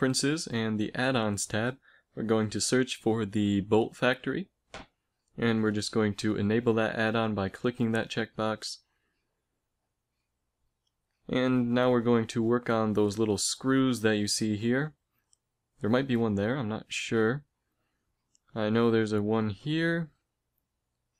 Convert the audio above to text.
Preferences and the Add-ons tab, we're going to search for the Bolt Factory, and we're just going to enable that add-on by clicking that checkbox. And now we're going to work on those little screws that you see here. There might be one there, I'm not sure. I know there's a one here.